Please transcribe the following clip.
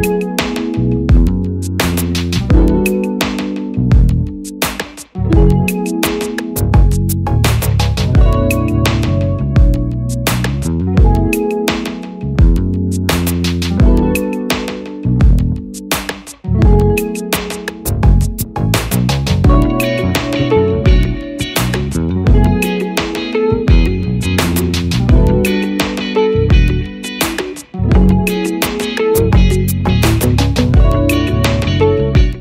(no speech)